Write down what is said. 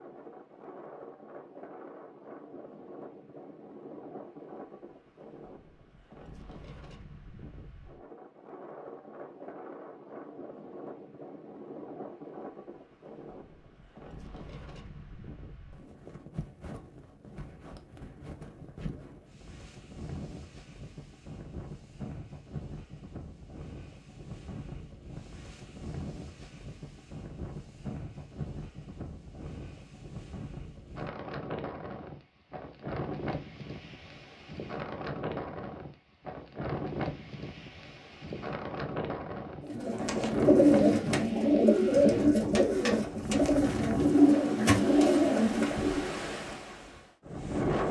(no speech)